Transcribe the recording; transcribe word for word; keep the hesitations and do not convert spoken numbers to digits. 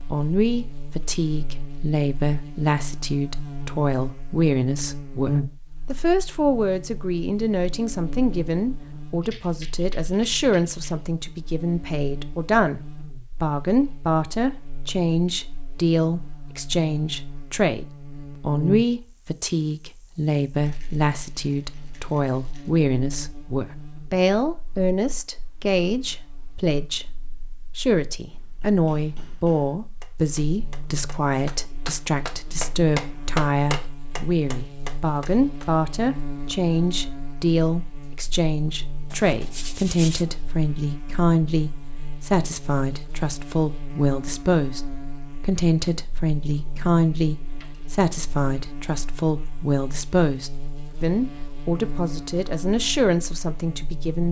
ennui, fatigue, labour, lassitude, toil, weariness, work. The first four words agree in denoting something given or deposited as an assurance of something to be given, paid, or done. Bargain, barter, change, deal, exchange, trade. Ennui, fatigue, labour, lassitude, toil, weariness, work. Bail, earnest, gauge, pledge. Surety. Annoy, bore, busy, disquiet, distract, disturb, tire, weary. Bargain, barter, change, deal, exchange, trade. Contented, friendly, kindly, satisfied, trustful, well-disposed. Contented, friendly, kindly, satisfied, trustful, well-disposed. Given or deposited as an assurance of something to be given,